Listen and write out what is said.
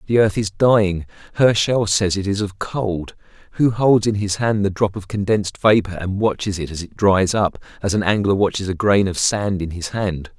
The earth is dying. Herschel says it is of cold. Who holds in his hand the drop of condensed vapour and watches it as it dries up, as an angler watches a grain of sand in his hand?